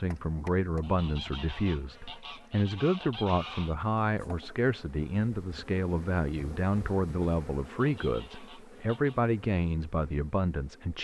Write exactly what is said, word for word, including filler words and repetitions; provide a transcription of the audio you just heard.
from greater abundance or diffused, and his goods are brought from the high or scarcity into the scale of value down toward the level of free goods, everybody gains by the abundance and